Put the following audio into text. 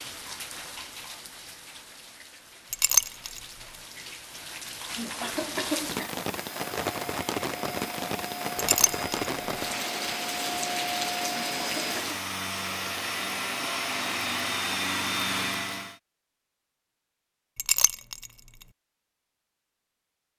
(no speech)